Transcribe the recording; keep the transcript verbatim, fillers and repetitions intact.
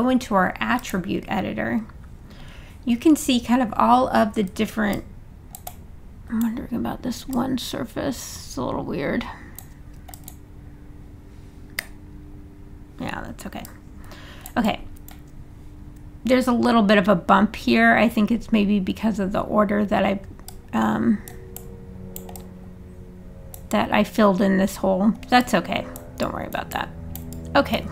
Go into our attribute editor, you can see kind of all of the different, I'm wondering about this one surface, it's a little weird. Yeah, that's okay. Okay, there's a little bit of a bump here. I think it's maybe because of the order that I um, that I filled in this hole. That's okay, don't worry about that. Okay.